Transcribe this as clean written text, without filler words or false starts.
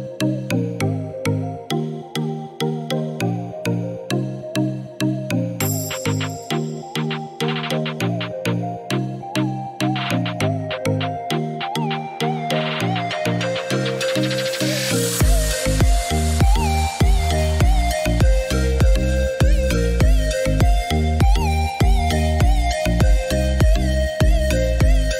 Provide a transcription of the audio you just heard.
(no speech)